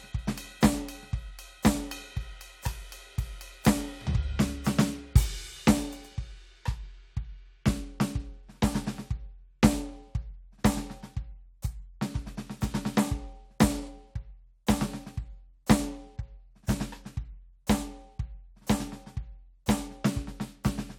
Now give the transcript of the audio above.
(no speech)